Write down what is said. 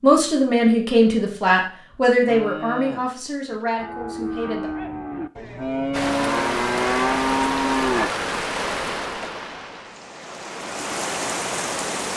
Most of the men who came to the flat, whether they were army officers or radicals who hated the